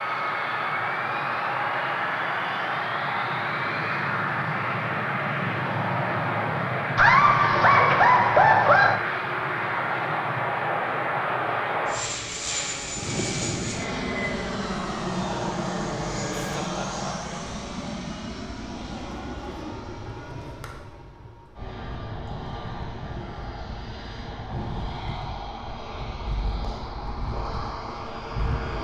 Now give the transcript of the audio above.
(no speech)